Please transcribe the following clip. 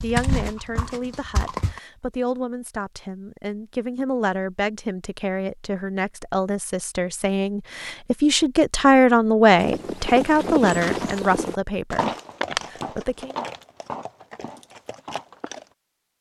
The young man turned to leave the hut, but the old woman stopped him, and giving him a letter, begged him to carry it to her next eldest sister, saying, "If you should get tired on the way, take out the letter and rustle the paper." But the king